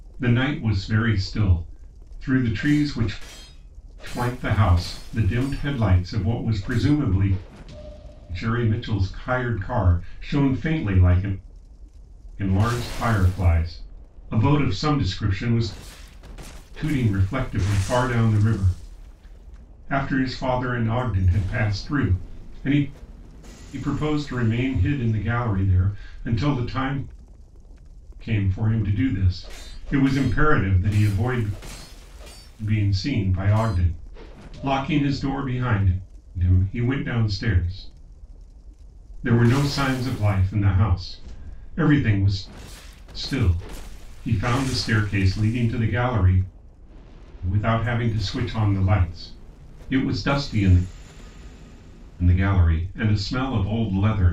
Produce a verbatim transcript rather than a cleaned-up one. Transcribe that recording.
The night was very still. Through the trees which flanked the house, the dimmed headlights of what was presumably Jerry Mitchell's hired car shone faintly like an enlarged fireflies. A boat of some description was tooting reflectively far down the river. After his father and Ogden had passed through, and he, he proposed to remain hid in the gallery there until the time came for him to do this. It was imperative that he avoid being seen by Ogden. Locking his door behind him, he went downstairs. There were no signs of life in the house. Everything was still. He found the staircase leading to the gallery without having to switch on the lights. It was dusty in the, in the gallery, and a smell of old leather